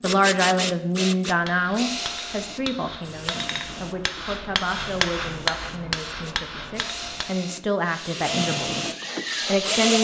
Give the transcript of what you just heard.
The large island of Mindanao has 3 volcanoes, of which Cotabato was in eruption in 1856 and is still active at intervals, and extending